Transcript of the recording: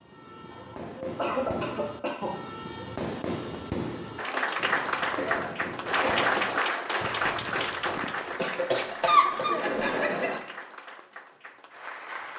(no speech)